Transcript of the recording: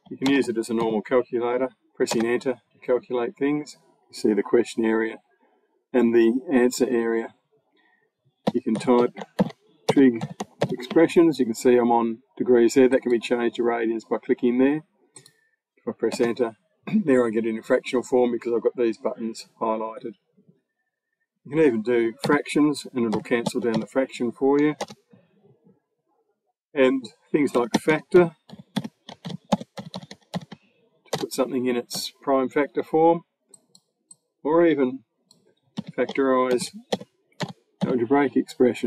You can use it as a normal calculator, pressing enter to calculate things. You see the question area and the answer area. You can type trig expressions. You can see I'm on degrees there. That can be changed to radians by clicking there. If I press enter, there I get it in fractional form because I've got these buttons highlighted. You can even do fractions and it'll cancel down the fraction for you. And things like factor, to put something in its prime factor form, or even factorise algebraic expressions.